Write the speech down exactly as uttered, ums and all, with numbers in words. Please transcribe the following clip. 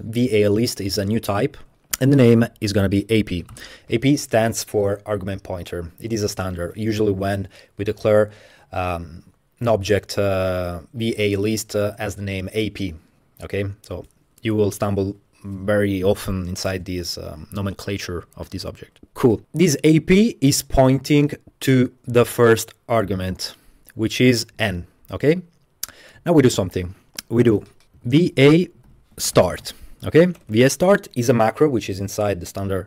V A list is a new type, and the name is going to be A P. A P stands for argument pointer. It is a standard. Usually when we declare um, an object uh, V A list uh, as the name A P. Okay, so you will stumble very often inside this um, nomenclature of this object. Cool. This A P is pointing to the first argument, which is N. Okay, now we do something. We do V A start. Okay, V A start is a macro which is inside the standard